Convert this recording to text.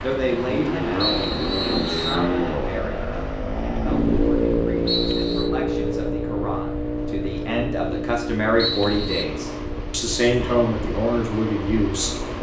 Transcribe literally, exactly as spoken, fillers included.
So they laid him out in a travelable area of forty readings and relections of the Quran to the end of the customary forty days. It's the same tone that the owners would use